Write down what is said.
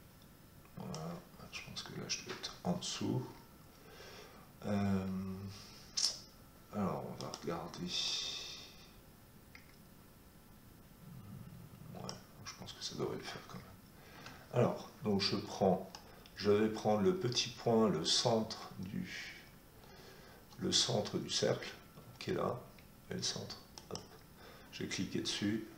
Voilà, je pense que là je dois être en dessous. Alors on va regarder. Ouais, je pense que ça devrait le faire quand même. Alors, donc je vais prendre le petit point, le centre du cercle, qui est là, et le centre. J'ai cliqué dessus,